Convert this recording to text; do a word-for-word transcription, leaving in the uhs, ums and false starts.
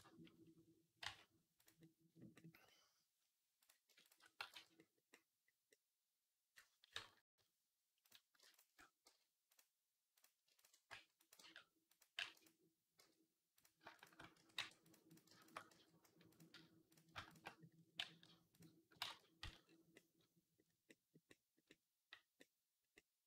(no speech)